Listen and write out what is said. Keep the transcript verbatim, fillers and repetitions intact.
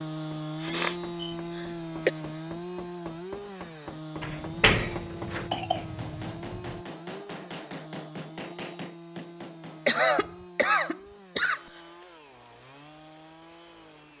(no speech)